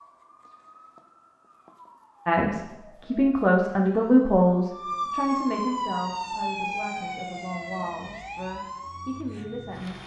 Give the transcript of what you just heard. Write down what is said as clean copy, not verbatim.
Bags, keeping close under the loopholes, trying to make himself out of the blackness of the long wall, where he can meet the sentence